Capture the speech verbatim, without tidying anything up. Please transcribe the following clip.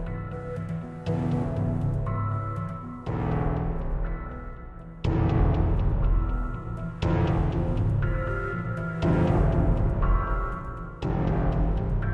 (no speech)